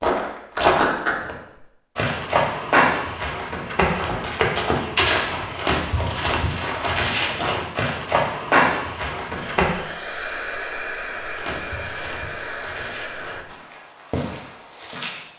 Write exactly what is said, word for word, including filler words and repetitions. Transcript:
(no speech)